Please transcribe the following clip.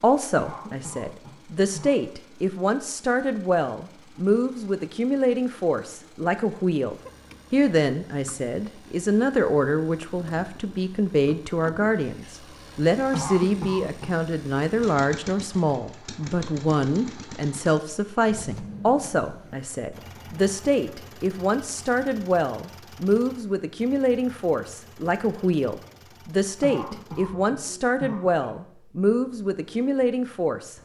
Also, I said, the state, if once started well, moves with accumulating force, like a wheel. Here then, I said, is another order which will have to be conveyed to our guardians. Let our city be accounted neither large nor small, but one and self-sufficing. Also, I said, the state, if once started well, moves with accumulating force, like a wheel. The state, if once started well, moves with accumulating force,